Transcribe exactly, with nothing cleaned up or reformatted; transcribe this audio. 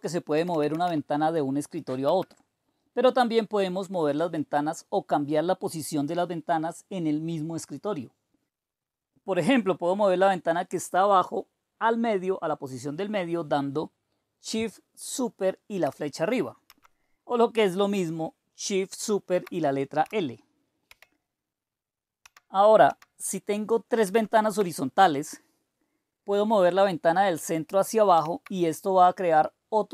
que se puede mover una ventana de un escritorio a otro, pero también podemos mover las ventanas o cambiar la posición de las ventanas en el mismo escritorio. Por ejemplo, puedo mover la ventana que está abajo al medio, a la posición del medio, dando Shift, Super y la flecha arriba. O lo que es lo mismo, Shift, Super y la letra L. Ahora, si tengo tres ventanas horizontales, puedo mover la ventana del centro hacia abajo y esto va a crear otro